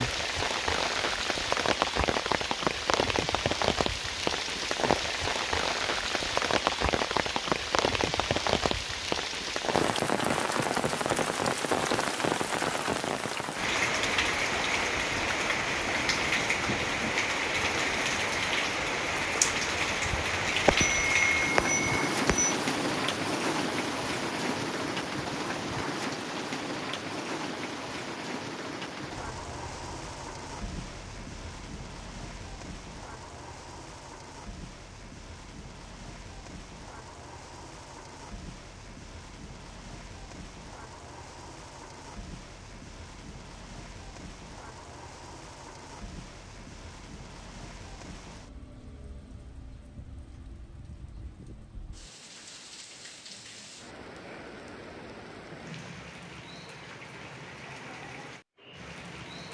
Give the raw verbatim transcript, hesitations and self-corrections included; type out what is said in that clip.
(no speech)